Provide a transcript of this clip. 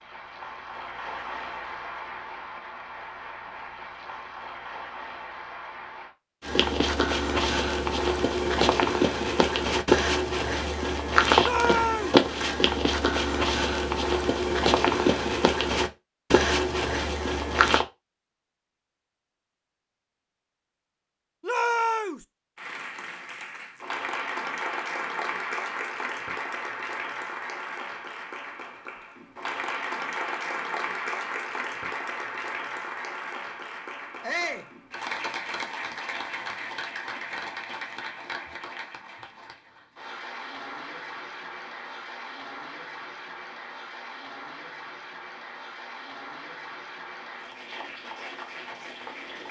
(no speech)